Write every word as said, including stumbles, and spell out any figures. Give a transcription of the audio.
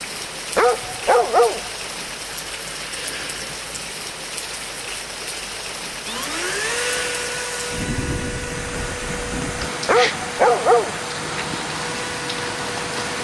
(no speech)